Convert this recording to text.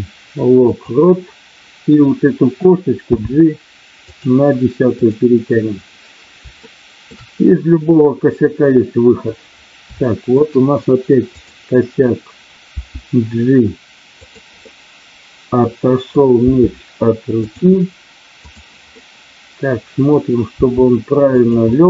лок-рот и вот эту косточку G на 10-ю перетянем. Из любого косяка есть выход. Так, вот у нас опять косяк G. Отошел меч от руки. Так, смотрим, чтобы он правильно лег.